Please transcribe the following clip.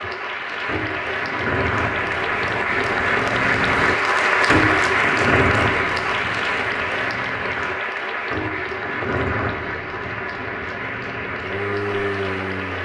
(no speech)